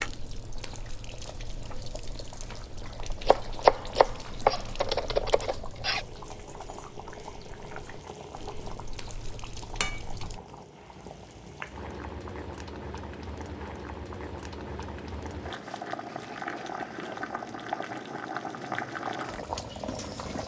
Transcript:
(no speech)